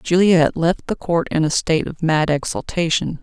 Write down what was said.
Juliet left the court in a state of mad exultation.